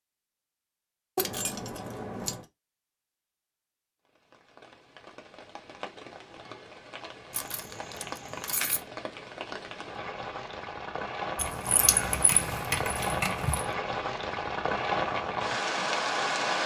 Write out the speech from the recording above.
(no speech)